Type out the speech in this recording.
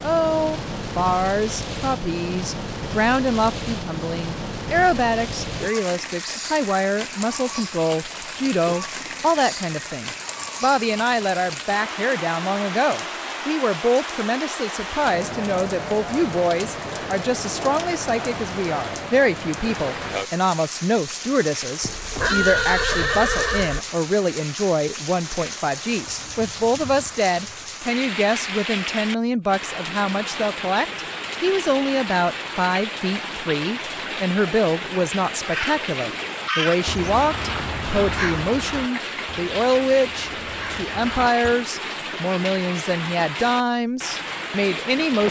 Oh, bars, trapeze, round and lofty tumbling, aerobatics, aerialistics, high wire, muscle control, judo, all that kind of thing. Bobby and I let our back hair down long ago. We were both tremendously surprised to know that both you boys are just as strongly psychic as we are. Very few people, and almost no stewardesses, either actually bustle in or really enjoy 1.5 Gs. With both of us dead, can you guess within $10 million of how much they'll collect? He was only about 5'3", and her build was not spectacular. The way she walked, poetry in motion, the oil witch, 2 empires, more millions than he had dimes, made any motion